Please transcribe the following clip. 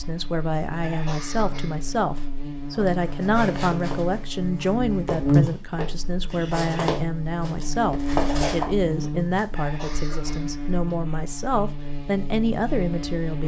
whereby I am myself to myself, so that I cannot upon recollection join with that present consciousness whereby I am now myself. It is, in that part of its existence, no more myself than any other immaterial being.